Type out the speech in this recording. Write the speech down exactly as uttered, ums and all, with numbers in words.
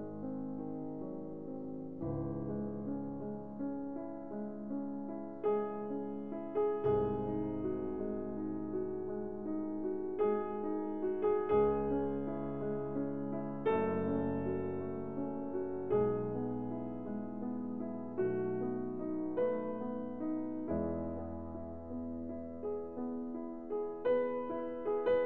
(no speech)